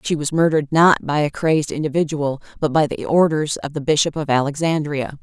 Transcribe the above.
She was murdered not by a crazed individual, but by the orders of the Bishop of Alexandria.